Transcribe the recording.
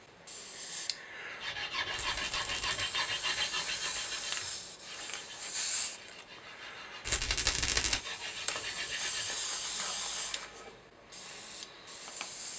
(no speech)